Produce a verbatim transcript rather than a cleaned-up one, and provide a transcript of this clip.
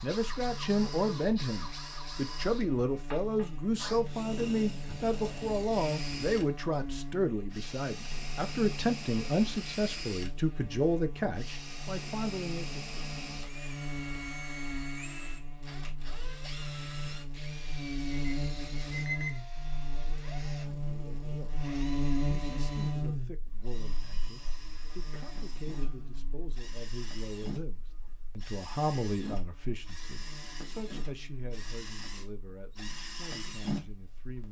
never scratch him or bend him. The chubby little fellows grew so fond of me that before long they would trot sturdily beside me. After attempting unsuccessfully to cajole the cat by fondling it with the thick woolen anklet, it complicated the disposal of his lower limbs into a homily on efficiency, such as she had heard him deliver at least twenty times in a three